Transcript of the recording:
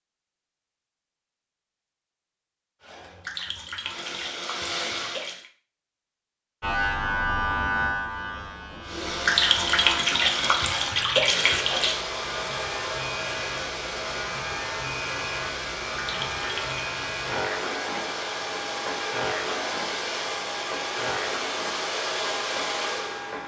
(no speech)